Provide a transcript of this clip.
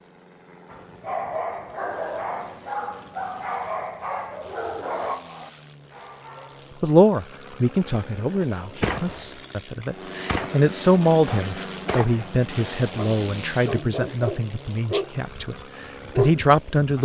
But Lore, we can talk it over now, can't us? And it so mauled him, though he bent his head low and tried to present nothing but the mangy cap to it, that he dropped under